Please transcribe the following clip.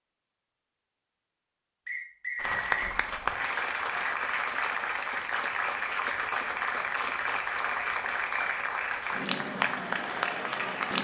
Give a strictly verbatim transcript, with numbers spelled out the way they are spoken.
(no speech)